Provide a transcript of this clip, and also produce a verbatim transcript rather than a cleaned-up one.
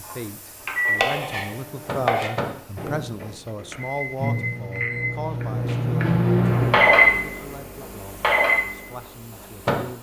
feet, we went on a little further and presently saw a small waterfall caused by a stream.